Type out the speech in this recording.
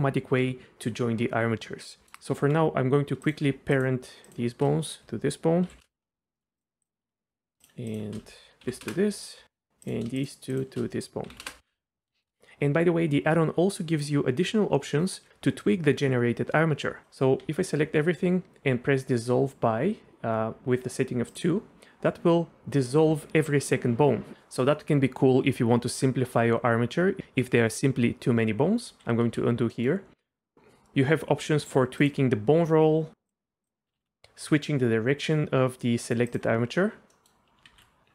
automatic way to join the armatures. So for now, I'm going to quickly parent these bones to this bone, and this to this, and these two to this bone. And by the way, the add-on also gives you additional options to tweak the generated armature. So if I select everything and press dissolve by with the setting of 2, that will dissolve every second bone. So that can be cool if you want to simplify your armature, if there are simply too many bones. I'm going to undo here. You have options for tweaking the bone roll, switching the direction of the selected armature,